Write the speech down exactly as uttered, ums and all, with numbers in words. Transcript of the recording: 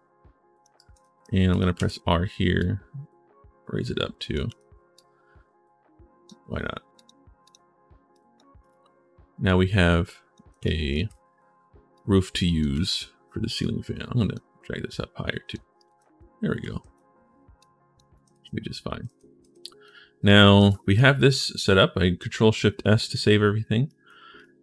And I'm going to press R here, raise it up too. Why not? Now we have a roof to use for the ceiling fan. I'm going to drag this up higher too. There we go. Should be just fine. Now we have this set up. I control shift S to save everything.